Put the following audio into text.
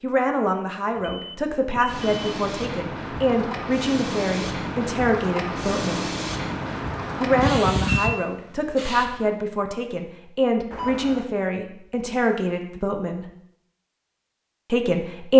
He ran along the high road, took the path he had before taken, and, reaching the ferry, interrogated the boatman. He ran along the high road, took the path he had before taken, and, reaching the ferry, interrogated the boatman.